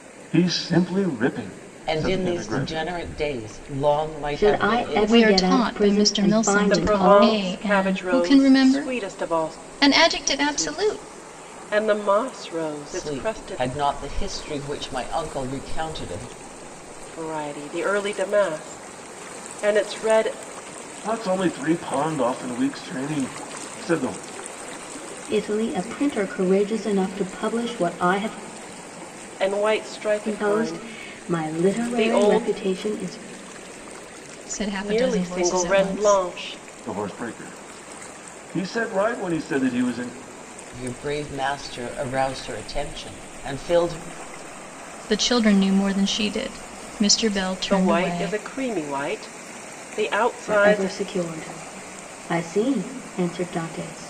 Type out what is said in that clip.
He's simply ripping. And in these degenerate days, long might have been. We are taught by Mr. Milsom to call A, who can remember, sweetest of all, an adjective absolute. And the moss rose, its crusted, had not the history which my uncle recounted of variety, the early damask, and its red. That's only 3 pond off in a week's training, said the. Italy, a printer courageous enough to publish what I have and white stripe composed. My literary reputation is said half a dozen voices single Reine Blanche. The horsebreaker. He said right when he said that he was in. Your brave master aroused her attention and filled her. The children knew more than she did. Mr. Bell turned away. The white is a creamy white. The outside forever secured. I see, answered Dantes.